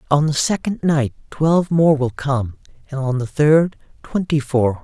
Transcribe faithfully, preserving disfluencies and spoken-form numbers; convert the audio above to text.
On the second night twelve more will come, and on the third twenty-four.